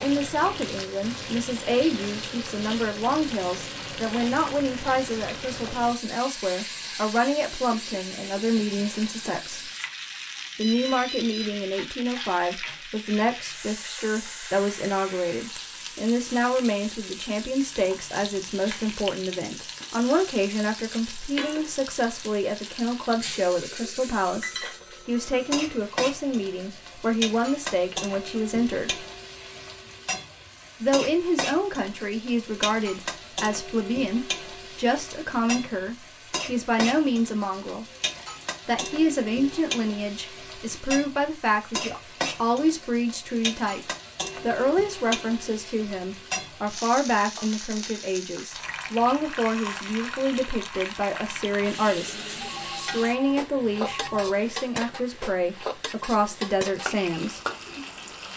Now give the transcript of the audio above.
In the south of England, Mrs. A. U. keeps a number of longtails that, when not winning prizes at Crystal Palace and elsewhere, are running at Plumpton and other meetings in Sussex. The Newmarket meeting in 1805 was the next fixture that was inaugurated, and this now remains with the Champion Stakes as its most important event. On one occasion, after competing successfully at the Kennel Club show at the Crystal Palace, he was taken to a coursing meeting where he won the stake in which he was entered. Though in his own country he is regarded as plebeian, just a common cur, he is by no means a mongrel. That he is of ancient lineage is proved by the fact that he always breeds truly tight. The earliest references to him are far back in the primitive ages, long before he was beautifully depicted by Assyrian artists, straining at the leash or racing after his prey across the desert sands.